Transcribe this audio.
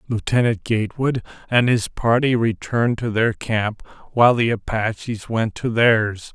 Lieutenant Gatewood and his party returned to their camp while the Apaches went to theirs.